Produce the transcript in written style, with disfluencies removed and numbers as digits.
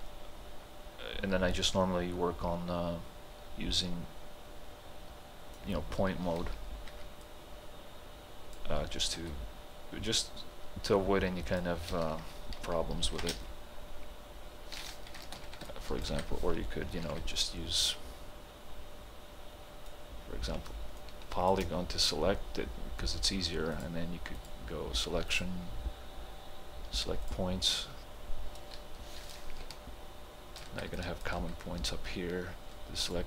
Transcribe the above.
and then I just normally work on using, you know, point mode, just to avoid any kind of problems with it. For example, or you could, you know, just use, for example, polygon to select it because it's easier, and then you could go selection, select points. Now you're going to have common points up here to select